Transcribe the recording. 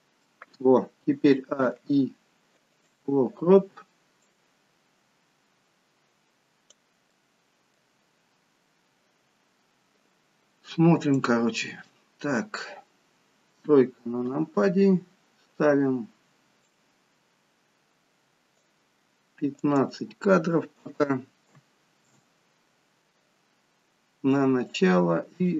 Вот, теперь AI Workgroup. Смотрим, короче. Так, тройка на нампаде. Ставим 15 кадров пока на начало и